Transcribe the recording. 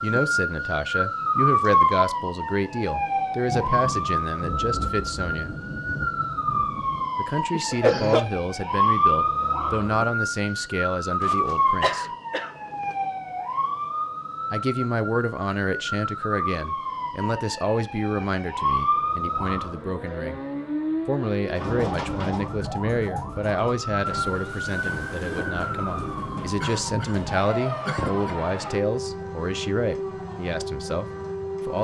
"You know," said Natasha, "you have read the Gospels a great deal. There is a passage in them that just fits Sonia." The country seat at Bald Hills had been rebuilt, though not on the same scale as under the old prince. "I give you my word of honor it shan't occur again, and let this always be a reminder to me," and he pointed to the broken ring. "Formerly, I very much wanted Nicholas to marry her, but I always had a sort of presentiment that it would not come off. Is it just sentimentality, old wives' tales, or is she right?" he asked himself.